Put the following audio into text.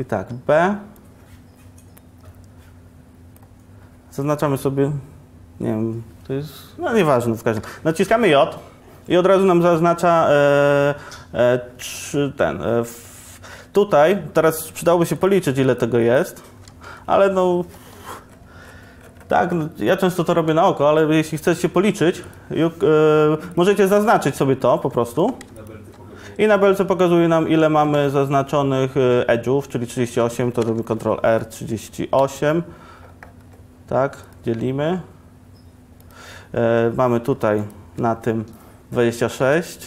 Tak, B. Zaznaczamy sobie, nie wiem, to jest, no nieważne w każdym. Naciskamy J i od razu nam zaznacza tutaj, teraz przydałoby się policzyć, ile tego jest, ale no, tak, ja często to robię na oko, ale jeśli chcecie policzyć, możecie zaznaczyć sobie to po prostu. I na belce pokazuje nam, ile mamy zaznaczonych edge'ów, czyli 38, to robię Ctrl R, 38. Tak, dzielimy. Mamy tutaj na tym 26.